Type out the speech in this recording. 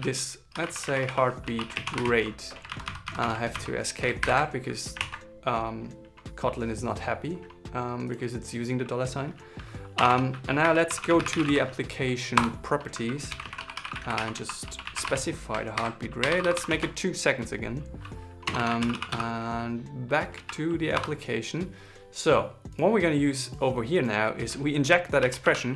this, let's say, heartbeat rate. I have to escape that because Kotlin is not happy because it's using the $. And now let's go to the application properties and just specify the heartbeat rate. Let's make it 2 seconds again. And back to the application. So what we're going to use over here now is we inject that expression